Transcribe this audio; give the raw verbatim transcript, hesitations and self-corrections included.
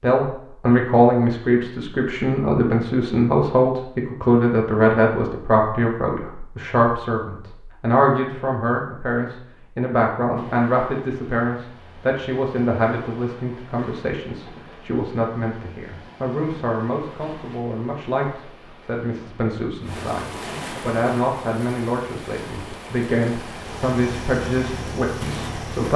Well, on recalling Miss Creep's description of the Bensusan household, he concluded that the redhead was the property of Rhoda, a sharp servant, and argued from her appearance in the background and rapid disappearance that she was in the habit of listening to conversations she was not meant to hear. My rooms are most comfortable and much liked, said Missus Bensusan, sighing, but I have not had many lodgers lately, began some of his prejudiced witness.